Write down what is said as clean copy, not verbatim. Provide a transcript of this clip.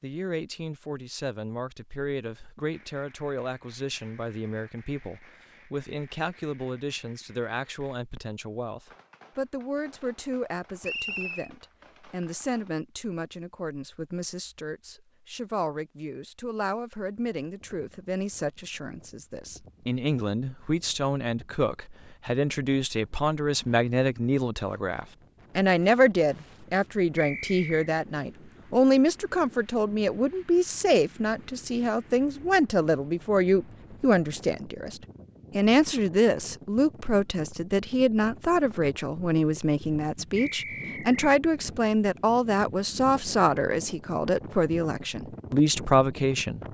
The year 1847 marked a period of great territorial acquisition by the American people, with incalculable additions to their actual and potential wealth. But the words were too apposite to the event, and the sentiment too much in accordance with Mrs. Sturt's chivalric views to allow of her admitting the truth of any such assurance as this. In England, Wheatstone and Cooke had introduced a ponderous magnetic needle telegraph. "And I never did, after he drank tea here that night. Only Mr. Comfort told me it wouldn't be safe not to see how things went a little before you understand, dearest." In answer to this, Luke protested that he had not thought of Rachel when he was making that speech, and tried to explain that all that was soft solder, as he called it, for the election. Least provocation.